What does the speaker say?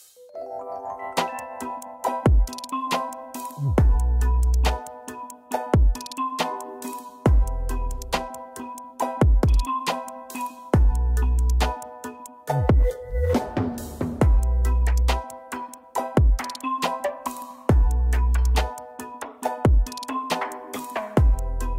(no speech)